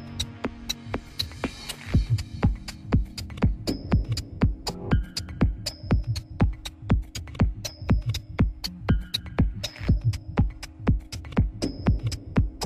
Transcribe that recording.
(no speech)